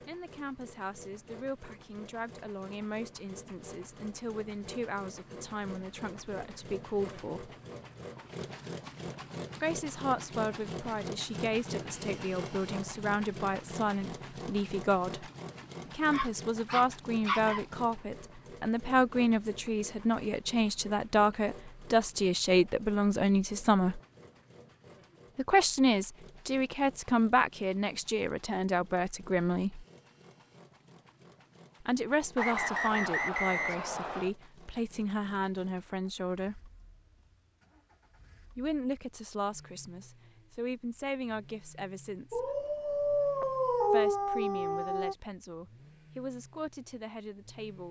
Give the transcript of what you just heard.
In the campus houses, the real packing dragged along in most instances until within 2 hours of the time when the trunks were to be called for. Grace's heart swelled with pride as she gazed at the stately old building surrounded by its silent, leafy guard. The campus was a vast green velvet carpet, and the pale green of the trees had not yet changed to that darker, dustier shade that belongs only to summer. "The question is, do we care to come back here next year?" returned Alberta grimly. "And it rests with us to find it," replied Grace softly, placing her hand on her friend's shoulder. "You wouldn't look at us last Christmas, so we've been saving our gifts ever since." First Premium with a lead pencil. He was escorted to the head of the table